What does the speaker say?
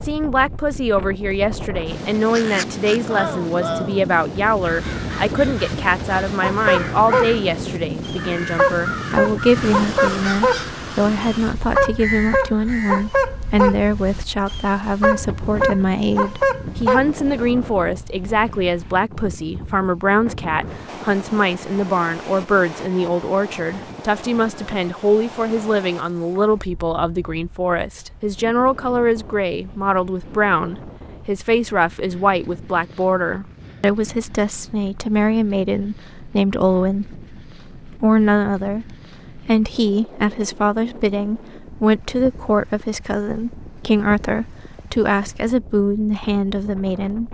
Seeing Black Pussy over here yesterday, and knowing that today's lesson was to be about Yowler, I couldn't get cats out of my mind all day yesterday, began Jumper. I will give you happiness, though I had not thought to give him up to anyone, and therewith shalt thou have my support and my aid. He hunts in the green forest exactly as Black Pussy, Farmer Brown's cat, hunts mice in the barn or birds in the old orchard. Tufty must depend wholly for his living on the little people of the green forest. His general color is gray, mottled with brown. His face ruff is white with black border. It was his destiny to marry a maiden named Olwen, or none other, and he, at his father's bidding, went to the court of his cousin, King Arthur, to ask as a boon the hand of the maiden.